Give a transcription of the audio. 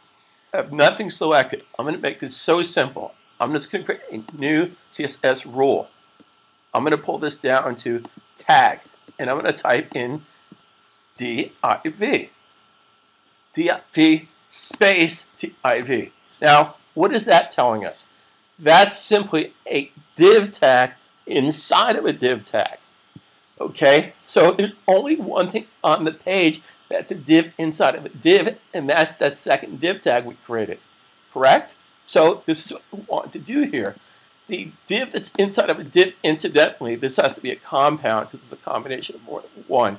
I have nothing selected. I'm going to make this so simple. I'm just going to create a new CSS rule. I'm going to pull this down to tag, and I'm going to type in div. Div space div. Now, what is that telling us? That's simply a div tag inside of a div tag. Okay, so there's only one thing on the page that's a div inside of a div, and that's that second div tag we created. Correct? So this is what we want to do here. The div that's inside of a div, incidentally, this has to be a compound because it's a combination of more than one.